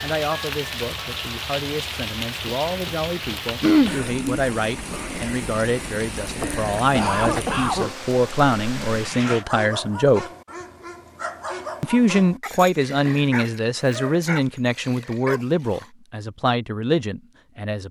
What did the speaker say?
and I offer this book with the heartiest sentiments to all the jolly people who hate what I write and regard it, very justly for all I know, as a piece of poor clowning or a single tiresome joke. Confusion quite as unmeaning as this has arisen in connection with the word liberal, as applied to religion, and as